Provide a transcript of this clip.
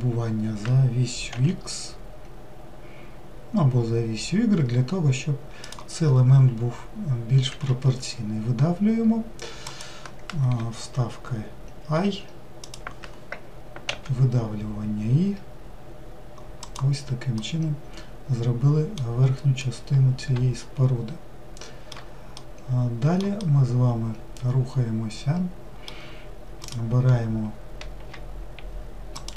Бування завісю X або завісю Y для того, щоб цей елемент був більш пропорційний. Видавлюємо вставкою I, видавлювання I. Ось таким чином зробили верхню частину цієї споруди. Далі ми з вами рухаємося, обираємо